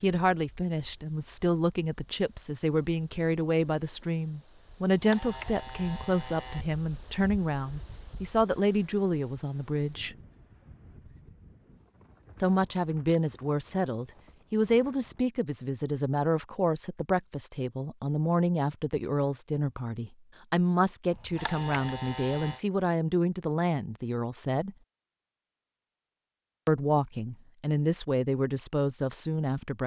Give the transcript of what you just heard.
He had hardly finished and was still looking at the chips as they were being carried away by the stream, when a gentle step came close up to him, and turning round, he saw that Lady Julia was on the bridge. Though much having been, as it were, settled, he was able to speak of his visit as a matter of course at the breakfast table on the morning after the Earl's dinner party. "I must get you to come round with me, Dale, and see what I am doing to the land," the Earl said. Walking, and in this way they were disposed of soon after breakfast.